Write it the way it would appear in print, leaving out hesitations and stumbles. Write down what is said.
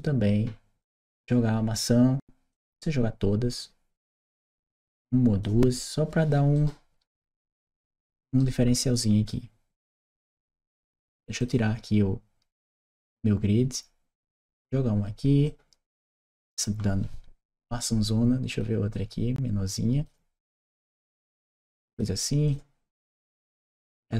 também jogar uma maçã. Você jogar todas. Uma ou duas. Só para dar um diferencialzinho aqui. Deixa eu tirar aqui o meu grid. Jogar um aqui. Dando maçãzona. Deixa eu ver outra aqui. Menorzinha. Coisa assim.